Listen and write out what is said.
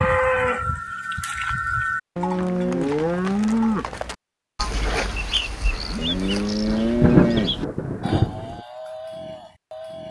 (no speech)